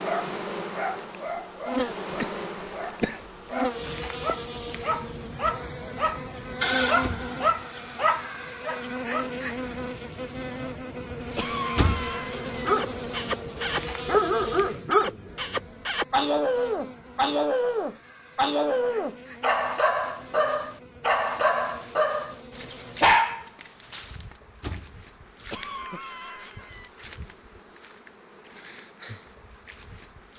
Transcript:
(no speech)